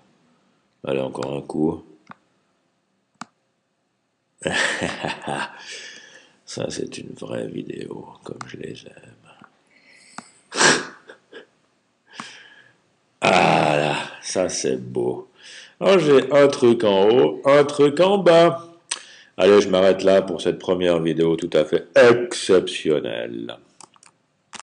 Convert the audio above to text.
Allez, encore un coup. Ça, c'est une vraie vidéo, comme je les aime. Ah là, ça c'est beau. Alors j'ai un truc en haut, un truc en bas. Allez, je m'arrête là pour cette première vidéo tout à fait exceptionnelle.